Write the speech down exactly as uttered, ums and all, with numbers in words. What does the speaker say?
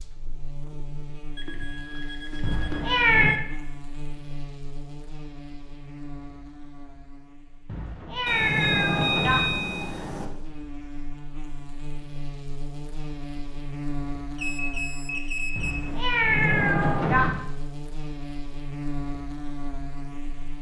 (no speech)